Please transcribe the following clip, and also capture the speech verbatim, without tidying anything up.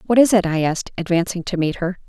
"What is it?" I asked, advancing to meet her.